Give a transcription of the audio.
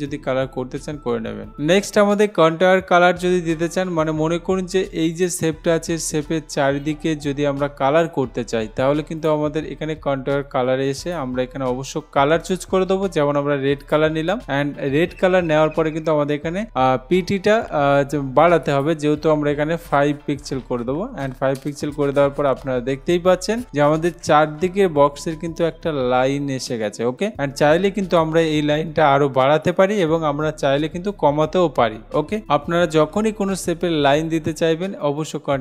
যদি কালার করতে চান করে নেবেন। নেক্সট আমাদের কন্ট্রার কালার যদি দিতে চান, মানে মনে করুন যে এই যে শেপটা আছে শেপের চারিদিকে যদি আমরা কালার করতে চাই তাহলে কিন্তু আমাদের এখানে কন্ট্রার কালারে এসে আমরা এখানে অবশ্য কালার চুজ করে দেবো। যেমন আমরা রেড কালার নিলাম অ্যান্ড রেড কালার নেওয়ার পরে কিন্তু আমাদের এখানে পিটিটা বাড়াতে হবে, যেহেতু আমরা এখানে 5 পিক্সেল করে দেবো। অ্যান্ড 5 পিক্সেল করে দেওয়ার পর আপনারা দেখতেই পাচ্ছেন যে আমাদের চারদিকের বক্সের কিন্তু একটা লাইন এসে গেছে। ওকে, অ্যান্ড চাইলে কিন্তু আমরা এই লাইনটা আরো বাড়াতে পারি এবং আমরা চাইলে কিন্তু কমাতেও পারি। ওকে, আপনারা যখনই কোনো শেপের লাইন দিতে চাইবেন অবশ্য